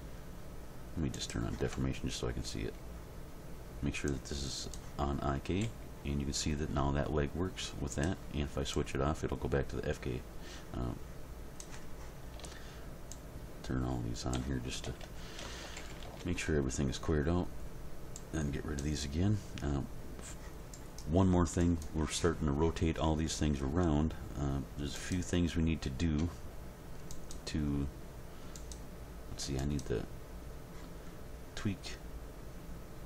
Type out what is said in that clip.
Let me just turn on deformation just so I can see it. Make sure that this is on IK, and you can see that now that leg works with that, and if I switch it off, it'll go back to the FK. Turn all these on here just to make sure everything is cleared out, and get rid of these again. One more thing, we're starting to rotate all these things around. There's a few things we need to do to, let's see, I need to tweak